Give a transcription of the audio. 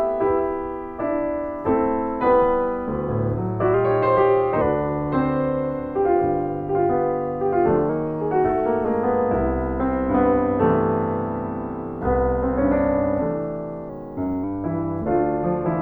(no speech)